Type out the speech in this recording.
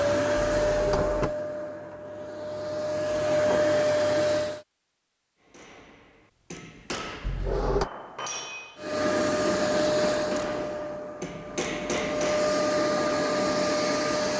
(no speech)